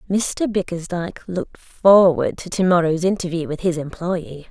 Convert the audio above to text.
Mr. Bickersdyke looked forward to tomorrow's interview with his employee.